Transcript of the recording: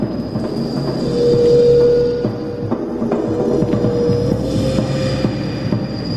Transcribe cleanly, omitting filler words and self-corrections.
(no speech)